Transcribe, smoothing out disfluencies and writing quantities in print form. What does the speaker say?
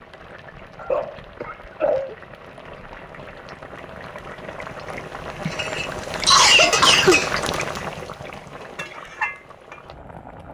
(no speech)